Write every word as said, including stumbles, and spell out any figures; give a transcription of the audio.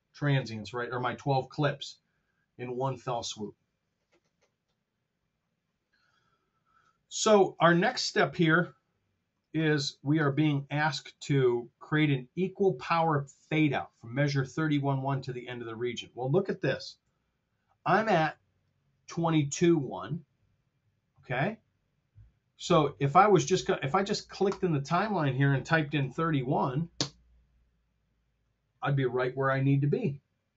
transients, right, or my twelve clips in one fell swoop. So our next step here is we are being asked to create an equal power fade out from measure thirty-one one to the end of the region. Well, look at this. I'm at twenty-two one, okay? So if I was just, if I just clicked in the timeline here and typed in thirty-one, I'd be right where I need to be.